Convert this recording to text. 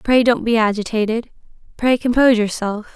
Pray don't be agitated. Pray compose yourself.